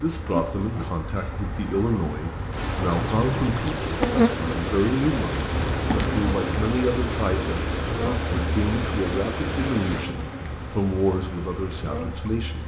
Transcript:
This brought them in contact with the Illinois and Algonquin people, an early line, but who, like many other tribes of the Chippewa, were doomed to a rapid diminution from wars with other savage nations.